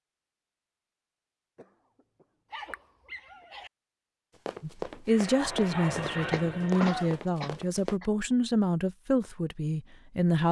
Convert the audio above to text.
is just as necessary to the community at large as a proportionate amount of filth would be in the house.